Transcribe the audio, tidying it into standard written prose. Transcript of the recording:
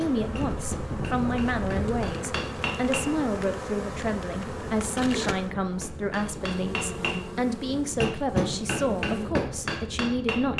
me at once, from my manner and ways, and a smile broke through her trembling, as sunshine comes through aspen leaves, and being so clever she saw, of course, that she needed not